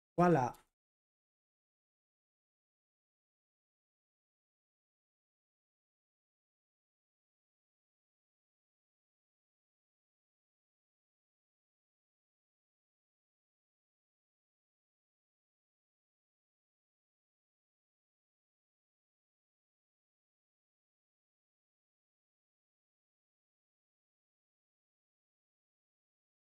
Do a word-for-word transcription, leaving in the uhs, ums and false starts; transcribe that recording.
Voilà.